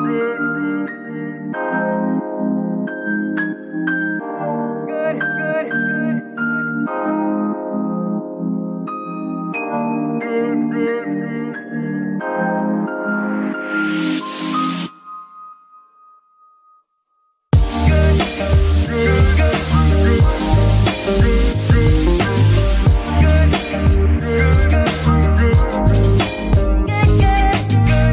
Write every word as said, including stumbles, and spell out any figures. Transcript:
(no speech)